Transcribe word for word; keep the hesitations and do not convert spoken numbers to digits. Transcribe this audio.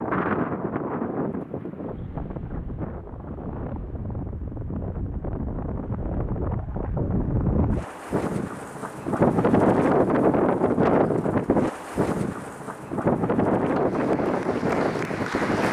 (no speech)